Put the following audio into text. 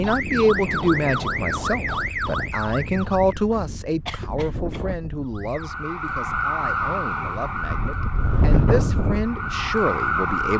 I may not be able to do magic myself, but I can call to us a powerful friend who loves me because I own the love magnet, and this friend surely will be able